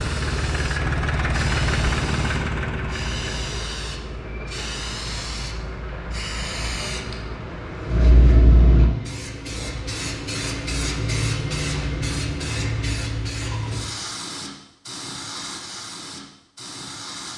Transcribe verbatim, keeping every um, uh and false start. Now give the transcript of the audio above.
(no speech)